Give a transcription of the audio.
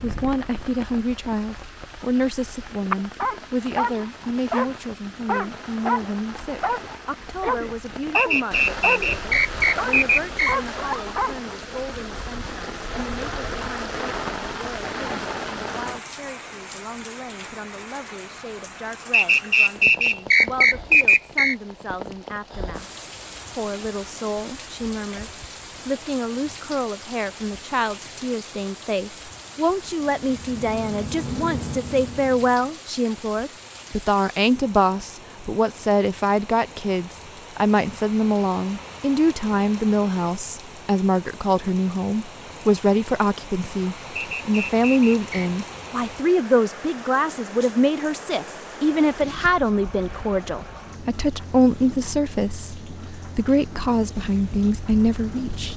With one I feed a hungry child, or nurse a sick woman. With the other I make more children hungry and more women sick. October was a beautiful month for Grandmother. When the birches in the hollow turned as gold in the sunshine, and the maples behind the orchard were royal crimson, and the wild cherry trees along the lane put on the lovely shade of dark red and bronzy green, while the fields sunned themselves in aftermath. "Poor little soul," she murmured, lifting a loose curl of hair from the child's tear-stained face. "Won't you let me see Diana just once to say farewell?" she implored. "The Thar ain't a boss but what said if I'd got kids I might send them along." In due time the Mill House, as Margaret called her new home, was ready for occupancy, and the family moved in. Why, 3 of those big glasses would have made her sick, even if it had only been cordial. I touch only the surface. The great cause behind things I never reach.